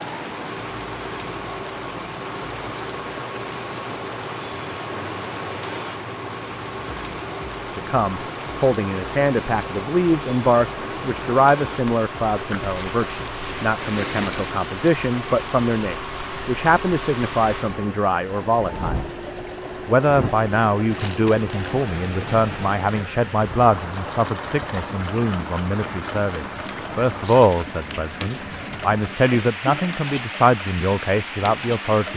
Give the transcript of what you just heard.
To come, holding in his hand a packet of leaves and bark which derive a similar cloud-compelling virtue, not from their chemical composition, but from their name, which happen to signify something dry or volatile. Whether by now you can do anything for me in return for my having shed my blood and suffered sickness and wounds on military service. First of all, said Fredson, I must tell you that nothing can be decided in your case without the authority